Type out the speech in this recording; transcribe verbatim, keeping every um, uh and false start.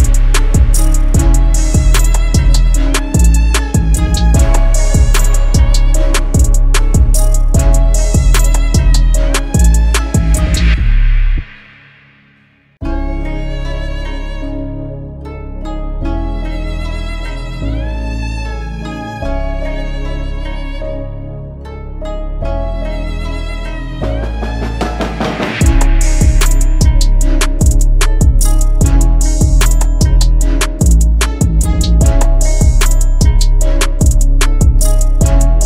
(no speech)